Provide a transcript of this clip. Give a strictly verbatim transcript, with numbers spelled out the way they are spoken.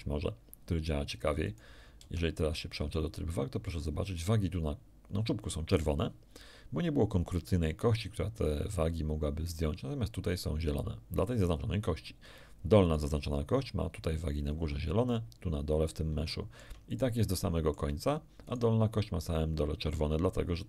być może, który działa ciekawiej. Jeżeli teraz się przełączę do trybu wag, to proszę zobaczyć, wagi tu na, na czubku są czerwone, bo nie było konkurencyjnej kości, która te wagi mogłaby zdjąć, natomiast tutaj są zielone, dla tej zaznaczonej kości. Dolna zaznaczona kość ma tutaj wagi na górze zielone, tu na dole w tym meszu. I tak jest do samego końca, a dolna kość ma na samym dole czerwone, dlatego że